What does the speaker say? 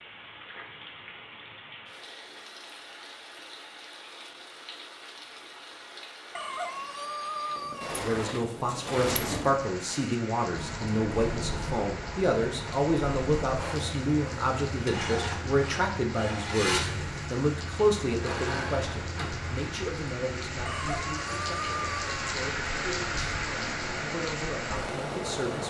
There was no phosphorescent sparkle of seething waters and no whiteness of foam. The others, always on the lookout for some new object of interest, were attracted by these words and looked closely at the thing in question. The nature of the metal was not easily perceptible. Over a continent, servants